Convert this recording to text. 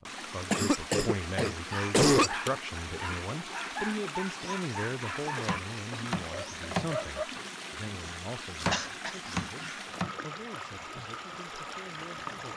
A group of 20 men made no obstruction to anyone, but he had been standing there the whole morning and he wanted to do something. Gentlemen also avoid such positions and prefer more public